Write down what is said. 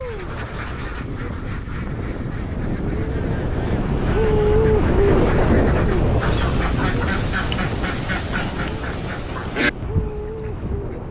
(no speech)